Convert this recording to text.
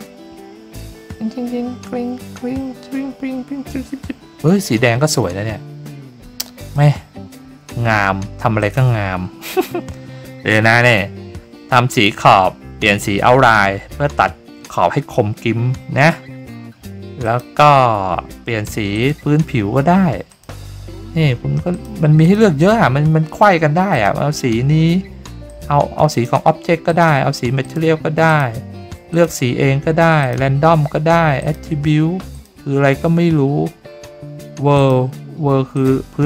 เฮ้ยสีแดงก็สวยแล้วเนี่ยแม่งามทำอะไรก็งาม เดี๋ยวนะเนี่ยทำสีขอบเปลี่ยนสีเอาท์ไลน์เพื่อตัดขอบให้คมกิ้มนะแล้วก็เปลี่ยนสีพื้นผิวก็ได้นี่คุณก็มันมีให้เลือกเยอะอ่ะมันไขว้กันได้อ่ะเอาสีนี้เอาสีของ Object ก็ได้เอาสี Material ก็ได้เลือกสีเองก็ได้ Random ก็ได้ Attribute คืออะไรก็ไม่รู้ Worldคือ